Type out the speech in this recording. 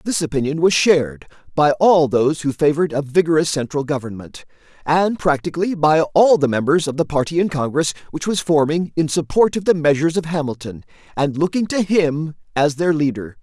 This opinion was shared by all those who favored a vigorous central government, and practically by all the members of the party in Congress which was forming in support of the measures of Hamilton and looking to him as their leader.